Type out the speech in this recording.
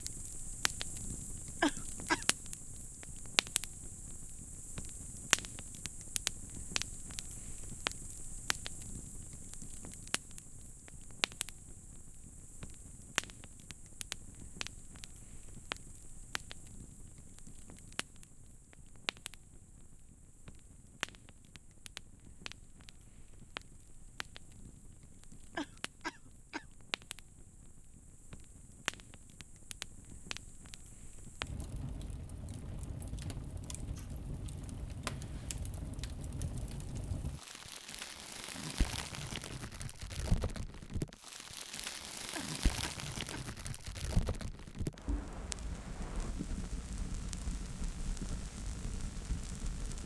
(no speech)